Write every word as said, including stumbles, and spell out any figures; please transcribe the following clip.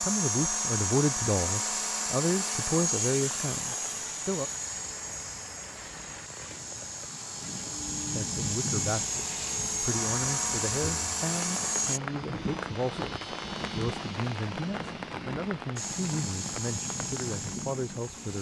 Some of the booths are devoted to dolls, others to toys of various kinds. Fill up. That's in wicker baskets. Pretty ornaments for the hair, fans, candies, and cakes of all sorts. Roasted beans and peanuts, and other things too numerous to mention. Consider as his father's house for their